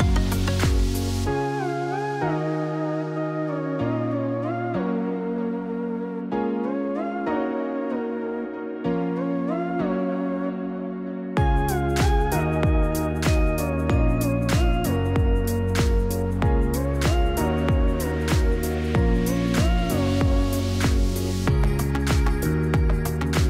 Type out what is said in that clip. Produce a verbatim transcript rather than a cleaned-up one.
(no speech)